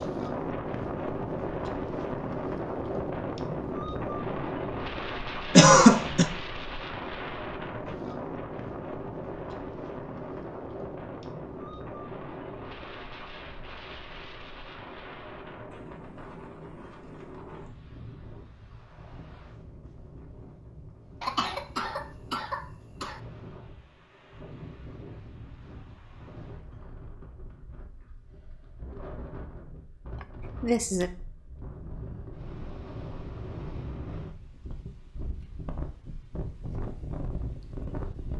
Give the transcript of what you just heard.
This is it.